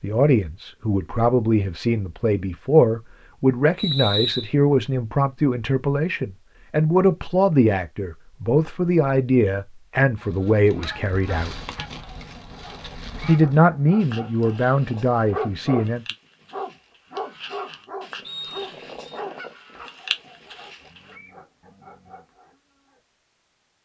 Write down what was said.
The audience, who would probably have seen the play before, would recognize that here was an impromptu interpolation, and would applaud the actor both for the idea and for the way it was carried out. He did not mean that you are bound to die if you see an entity.